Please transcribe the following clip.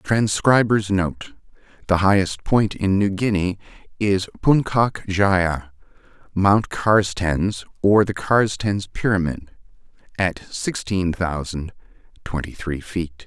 Transcriber's note: the highest point in New Guinea is Puncak Jaya, Mount Carstens, or the Carstens Pyramid, at 16,023 feet.